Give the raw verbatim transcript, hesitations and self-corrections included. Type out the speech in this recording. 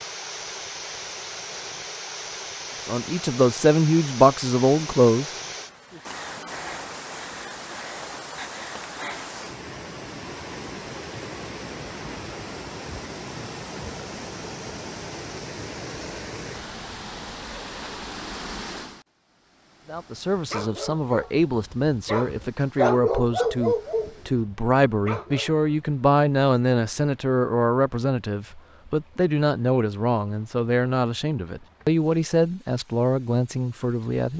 on each of those seven huge boxes of old clothes. Without the services of some of our ablest men, sir, if the country were opposed to to bribery, be sure you can buy now and then a senator or a representative, but they do not know it is wrong, and so they are not ashamed of it. Tell you what he said? Asked Laura, glancing furtively at him.